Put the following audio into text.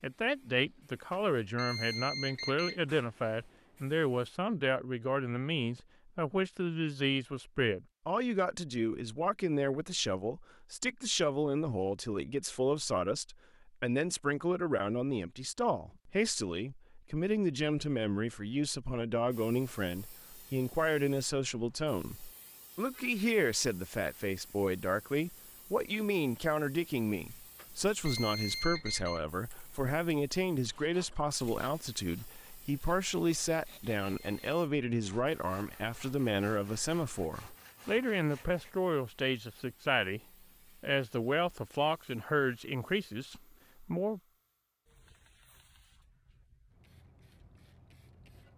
At that date, the cholera germ had not been clearly identified, and there was some doubt regarding the means by which the disease was spread. All you got to do is walk in there with a shovel, stick the shovel in the hole till it gets full of sawdust, and then sprinkle it around on the empty stall. Hastily, committing the gem to memory for use upon a dog-owning friend, he inquired in a sociable tone. "Looky here," said the fat-faced boy darkly, "what you mean counterdicking me?" Such was not his purpose, however, for having attained his greatest possible altitude, he partially sat down and elevated his right arm after the manner of a semaphore. Later in the pastoral stage of society, as the wealth of flocks and herds increases, more